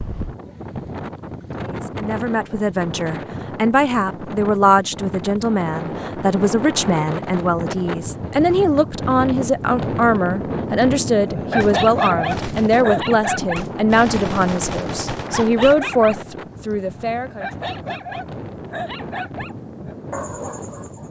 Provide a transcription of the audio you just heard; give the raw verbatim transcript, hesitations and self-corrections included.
And never met with adventure, and by hap they were lodged with a gentleman that was a rich man and well at ease. And then he looked on his armour, and understood he was well armed, and therewith blessed him, and mounted upon his horse. So he rode forth through the fair country.